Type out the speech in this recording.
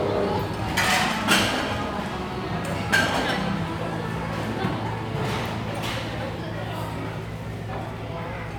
(no speech)